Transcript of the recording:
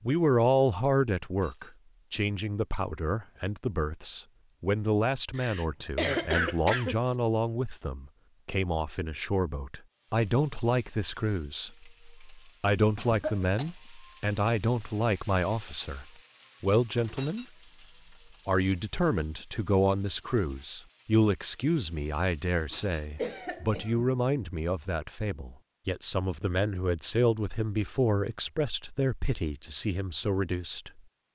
We were all hard at work, changing the powder and the berths, when the last man or two, and Long John along with them, came off in a shoreboat. I don't like this cruise. I don't like the men, and I don't like my officer. Well, gentlemen, are you determined to go on this cruise? You'll excuse me, I dare say, but you remind me of that fable. Yet some of the men who had sailed with him before expressed their pity to see him so reduced.